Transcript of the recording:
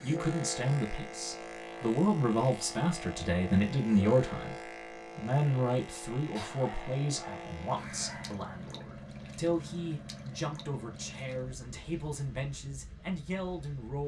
You couldn't stand the pace. The world revolves faster today than it did in your time. Men write 3 or 4 plays at once, the landlord. Till he jumped over chairs and tables and benches and yelled and roared.